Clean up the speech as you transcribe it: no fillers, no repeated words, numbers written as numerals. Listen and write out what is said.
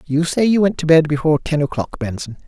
You say you went to bed before 10 o'clock, Benson.